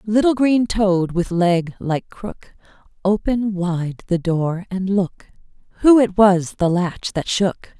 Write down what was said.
Little green toad with leg like crook, open wide the door and look. Who it was the latch that shook?